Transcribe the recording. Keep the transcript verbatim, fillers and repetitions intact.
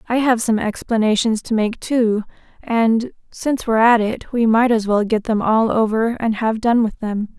I have some explanations to make too, and since we're at it, we might as well get them all over and have done with them.